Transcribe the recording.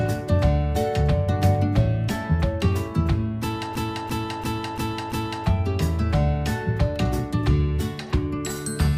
(no speech)